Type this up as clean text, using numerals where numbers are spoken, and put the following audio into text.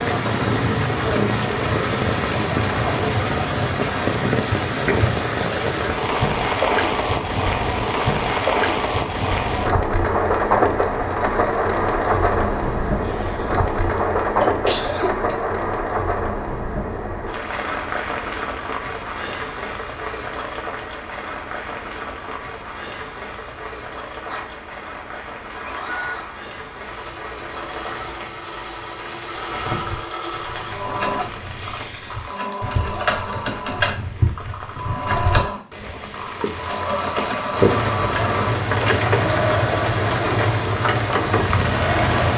(no speech)